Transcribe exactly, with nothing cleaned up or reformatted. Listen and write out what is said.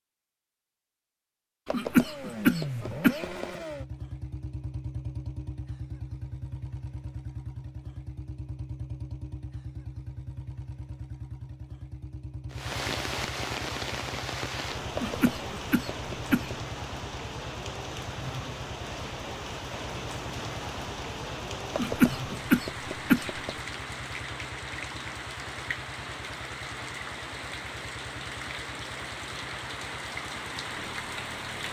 (no speech)